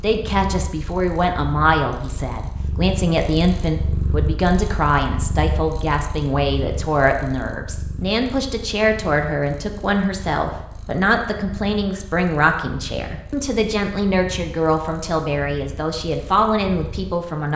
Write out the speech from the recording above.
They'd catch us before we went a mile, he said, glancing at the infant, who had begun to cry in a stifled, gasping way that tore at the nerves. Nan pushed a chair toward her and took one herself, but not the complaining spring rocking chair. To the gently nurtured girl from Tilbury as though she had fallen in with people from another